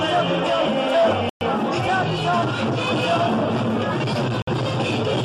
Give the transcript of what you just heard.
(no speech)